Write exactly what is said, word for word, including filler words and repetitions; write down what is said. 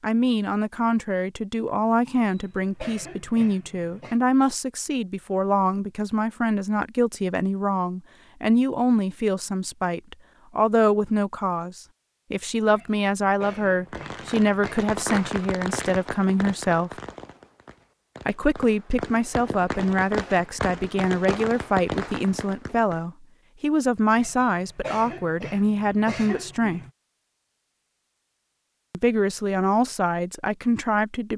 I mean, on the contrary, to do all I can to bring peace between you two, and I must succeed before long, because my friend is not guilty of any wrong, and you only feel some spite, although with no cause. If she loved me as I love her, she never could have sent you here instead of coming herself." I quickly picked myself up, and rather vexed, I began a regular fight with the insolent fellow. He was of my size, but awkward, and he had nothing but strength. Vigorously on all sides, I contrived to